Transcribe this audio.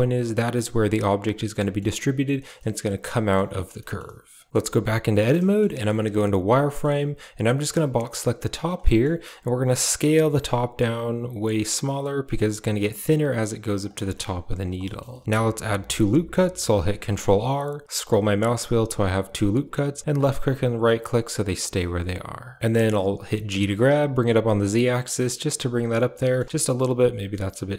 That is where the object is going to be distributed, and it's going to come out of the curve. Let's go back into edit mode, and I'm going to go into wireframe, and I'm just going to box select the top here, and we're going to scale the top down way smaller because it's going to get thinner as it goes up to the top of the needle. Now let's add 2 loop cuts, so I'll hit Ctrl R, scroll my mouse wheel till I have 2 loop cuts, and left click and right click so they stay where they are. And then I'll hit G to grab, bring it up on the Z axis just to bring that up there just a little bit. Maybe that's a bit